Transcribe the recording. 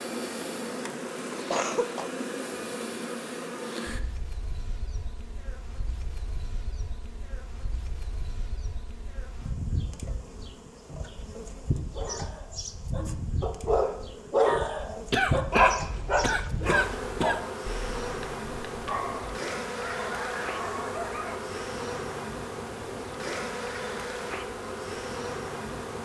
(no speech)